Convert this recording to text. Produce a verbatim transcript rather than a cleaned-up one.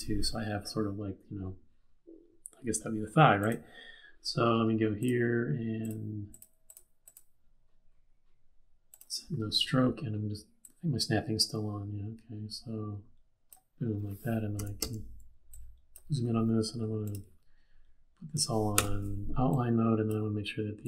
two. So I have sort of like, you know, I guess that'd be the thigh, right? So let me go here and set no stroke, and I'm just, I think my snapping's still on. Yeah, okay, so boom, like that, and then I can zoom in on this, and I'm going to put this all on outline mode, and then I want to make sure that the